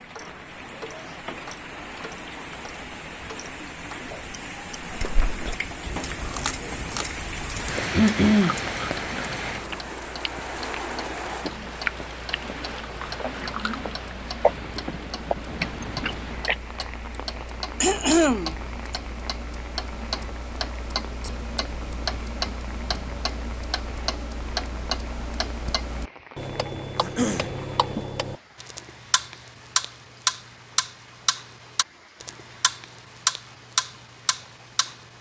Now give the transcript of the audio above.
(no speech)